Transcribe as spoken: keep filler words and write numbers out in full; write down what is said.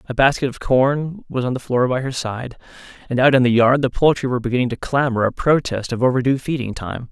A basket of corn was on the floor by her side, and out in the yard the poultry were beginning to clamor a protest of overdue feeding time.